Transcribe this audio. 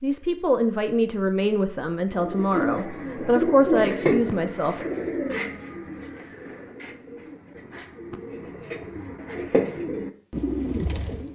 These people invite me to remain with them until tomorrow, but of course I excuse myself.